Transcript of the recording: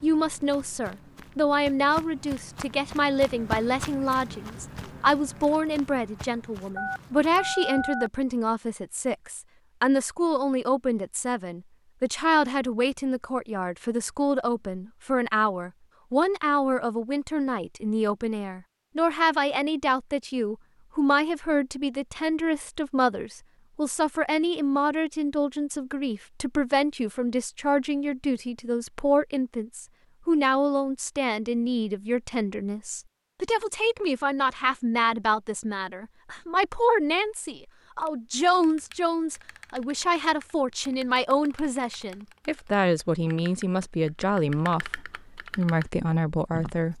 You must know, sir, though I am now reduced to get my living by letting lodgings, I was born and bred a gentlewoman. But as she entered the printing office at 6, and the school only opened at 7, the child had to wait in the courtyard for the school to open for an hour, 1 hour of a winter night in the open air. Nor have I any doubt that you, whom I have heard to be the tenderest of mothers, will suffer any immoderate indulgence of grief to prevent you from discharging your duty to those poor infants who now alone stand in need of your tenderness. The devil take me if I'm not half mad about this matter. My poor Nancy! Oh, Jones, Jones, I wish I had a fortune in my own possession. If that is what he means, he must be a jolly muff, remarked the Honourable Arthur.